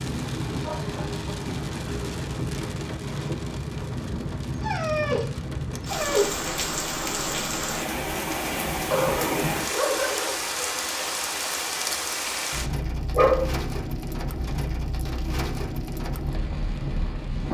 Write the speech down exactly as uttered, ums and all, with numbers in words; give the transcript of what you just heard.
(no speech)